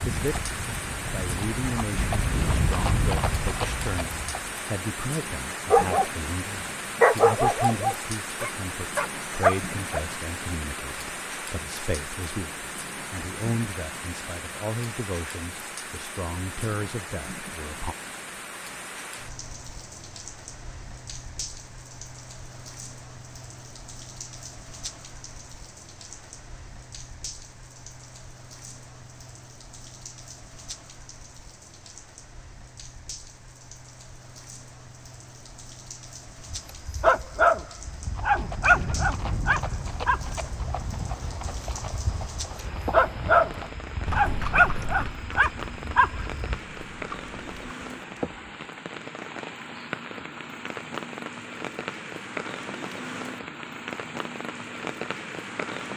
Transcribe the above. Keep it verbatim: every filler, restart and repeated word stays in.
His wit, by relieving the nation of strong but bookish turn, had deprived them of half the leader. The other kindled peaceful comfort, prayed, confessed, and communicated, but his faith was weak, and he owned that, in spite of all his devotions, the strong terrors of death were upon him.